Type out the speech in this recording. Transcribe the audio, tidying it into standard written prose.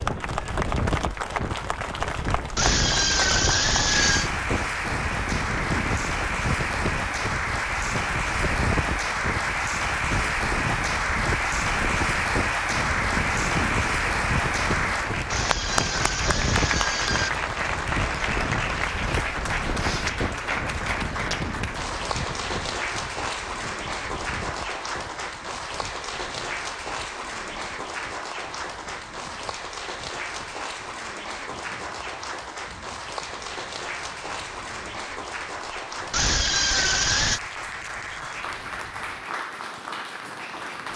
(no speech)